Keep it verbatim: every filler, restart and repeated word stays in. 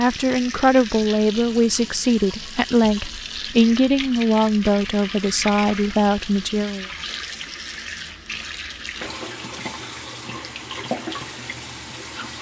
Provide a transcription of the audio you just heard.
After incredible labor, we succeeded, at length, in getting the longboat over the side without material.